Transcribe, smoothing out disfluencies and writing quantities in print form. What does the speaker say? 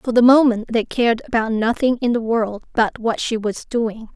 For the moment, they cared about nothing in the world but what she was doing.